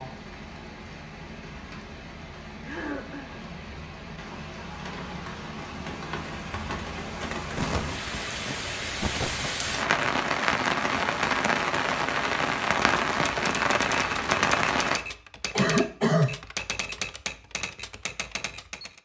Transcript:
(no speech)